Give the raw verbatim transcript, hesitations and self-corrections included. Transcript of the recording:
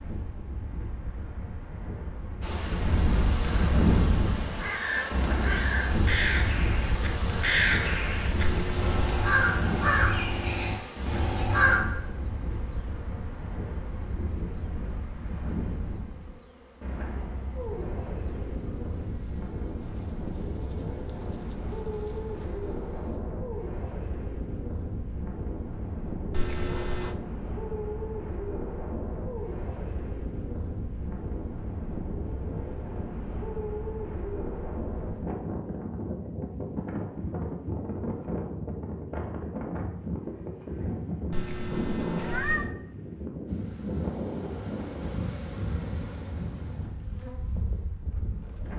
(no speech)